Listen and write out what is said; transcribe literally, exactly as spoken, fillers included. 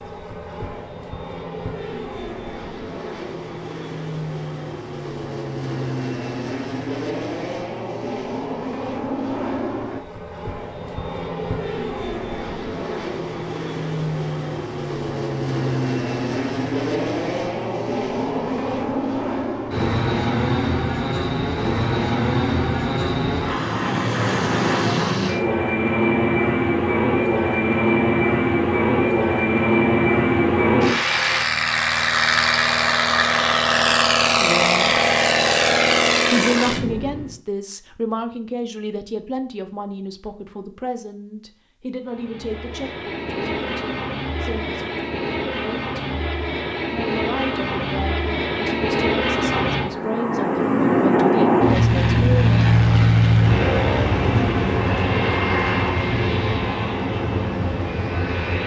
He bore nothing against this, remarking casually that he had plenty of money in his pocket for the present. He did not even take the checkbook, which was empty, saying this would have been great. Mortimer lighted the then, but he was still exercising his brains on the route back to the Emperor's next morning.